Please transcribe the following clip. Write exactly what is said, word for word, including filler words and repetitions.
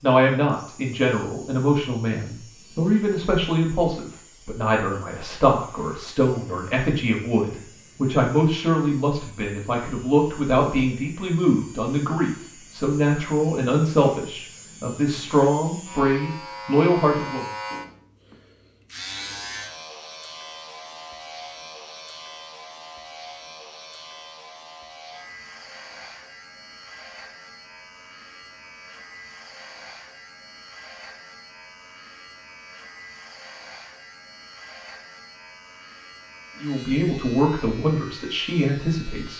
Now I am not, in general, an emotional man, nor even especially impulsive, but neither am I a stock, or a stone, or an effigy of wood, which I most surely must have been if I could have looked without being deeply moved on the grief, so natural and unselfish, of this strong, brave, loyal-hearted woman. You will be able to work the wonders that she anticipates.